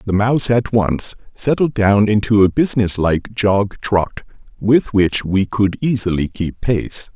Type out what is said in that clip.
The mouse at once settled down into a businesslike jog-trot, with which we could easily keep pace.